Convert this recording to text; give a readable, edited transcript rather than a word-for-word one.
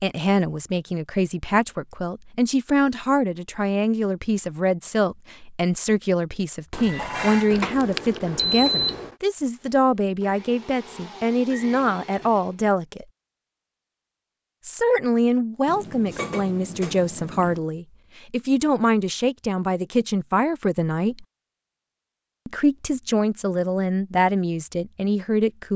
Aunt Hannah was making a crazy patchwork quilt, and she frowned hard at a triangular piece of red silk and circular piece of pink, wondering how to fit them together. "This is the doll baby I gave Betsy, and it is not at all delicate." "Certainly, and welcome," exclaimed Mr. Joseph heartily. "If you don't mind a shakedown by the kitchen fire for the night." He creaked his joints a little, and that amused it, and he heard it coo